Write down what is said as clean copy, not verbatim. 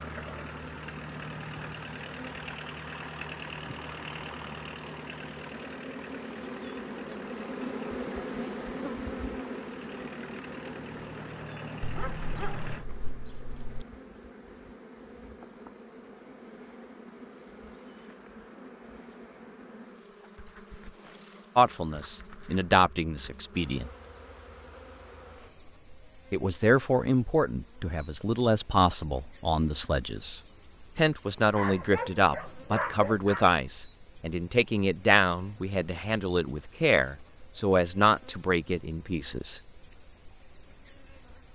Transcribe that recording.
Thoughtfulness in adopting this expedient. It was therefore important to have as little as possible on the sledges. Tent was not only drifted up, but covered with ice, and in taking it down, we had to handle it with care so as not to break it in pieces.